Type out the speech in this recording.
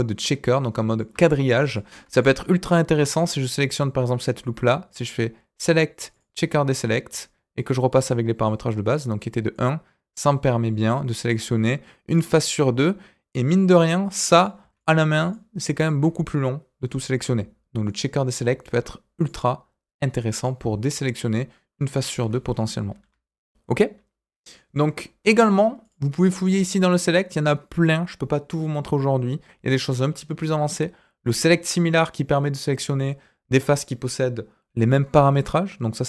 de checker, donc en mode quadrillage. Ça peut être ultra intéressant si je sélectionne par exemple cette loupe là, si je fais select, checker, deselect, et que je repasse avec les paramétrages de base, donc qui étaient de 1, ça me permet bien de sélectionner une face sur 2, et mine de rien, ça, à la main, c'est quand même beaucoup plus long de tout sélectionner. Donc le checker deselect peut être ultra intéressant pour désélectionner une face sur 2 potentiellement. Ok? Donc également, vous pouvez fouiller ici dans le select, il y en a plein, je ne peux pas tout vous montrer aujourd'hui, il y a des choses un petit peu plus avancées. Le select similar qui permet de sélectionner des faces qui possèdent les mêmes paramétrages, donc ça